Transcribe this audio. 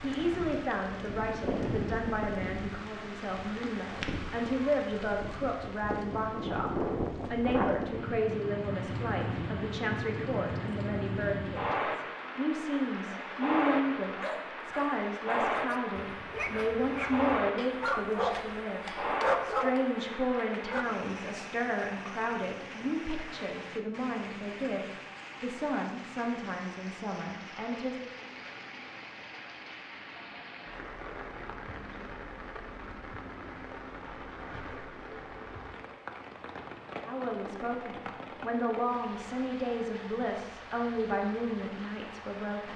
He easily found that the writing had been done by a man who called himself Moonman, and who lived above Crook's rag and bottom shop, a neighbor to Crazy Littleness Flight of the Chancery Court and the many bird cages. New scenes, new language, skies less clouded, may once more wake the wish to live. Strange foreign towns, astir and crowded, new pictures to the mind they give. The sun, sometimes in summer, enters spoken, when the long sunny days of bliss only by moonlit nights were broken.